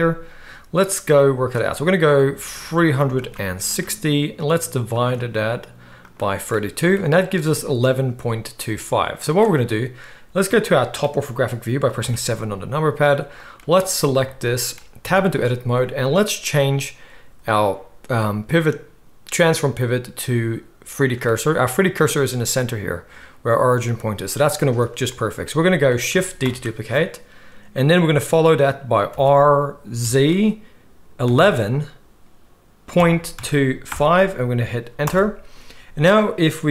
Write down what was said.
Let's go work it out. So we're going to go 360 and let's divide that by 32, and that gives us 11.25. So what we're going to do, let's go to our top orthographic view by pressing 7 on the number pad. Let's select this, tab into edit mode, and let's change our transform pivot to 3D cursor. Our 3D cursor is in the center here where our origin point is. So that's going to work just perfect. So we're going to go Shift D to duplicate, and then we're going to follow that by RZ 11.25, and we're going to hit enter. And now if we